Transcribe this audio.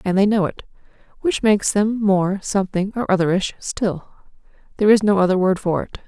and they know it, which makes them more something or otherish still. There is no other word for it.